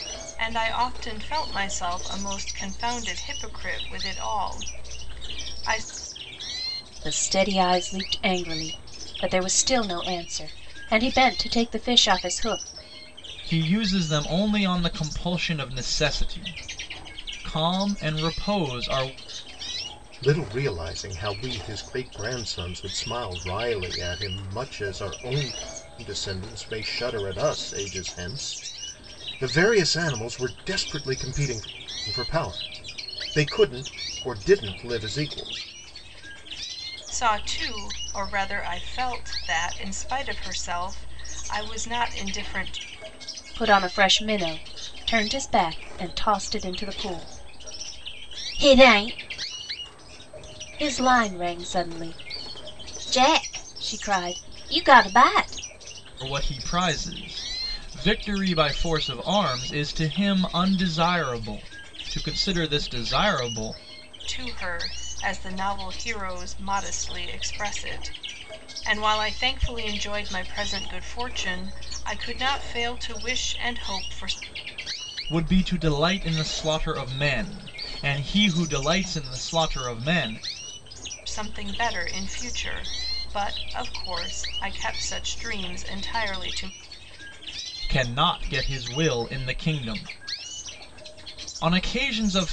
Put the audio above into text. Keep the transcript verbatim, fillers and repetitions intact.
and I often felt myself a most confounded hypocrite with it all. I... The steady eyes leaped angrily, but there was still no answer, and he bent to take the fish off his hook. He uses them only on the compulsion of necessity. Calm and repose are... Little realizing how we, his great-grandsons, would smile wryly at him, much as our own descendants may shudder at us ages hence, the various animals were desperately competing for power. They couldn't, or didn't, live as equals. Saw too, or rather I felt that, in spite of herself, I was not indifferent. Put on a fresh minnow, turned his back, and tossed it into the pool. It ain't. His line rang suddenly. Jack, she cried, you got a bite. What he prizes. Victory by force of arms is to him undesirable. To consider this desirable, to her, as the novel heroes modestly express it. And while I thankfully enjoyed my present good fortune, I could not fail to wish and hope for... would be to delight in the slaughter of men, and he who delights in the slaughter of men... something better in future, but, of course, I kept such dreams entirely to... cannot get his will in the kingdom. On occasions of